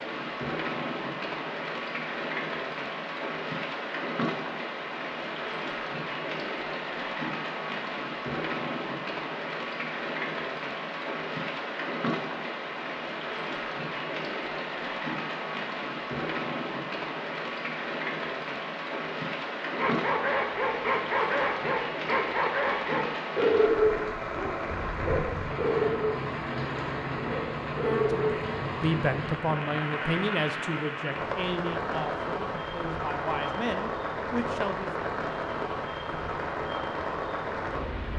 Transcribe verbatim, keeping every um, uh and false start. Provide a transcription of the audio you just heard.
Be bent upon my own opinion as to reject any offer proposed by wise men, which shall be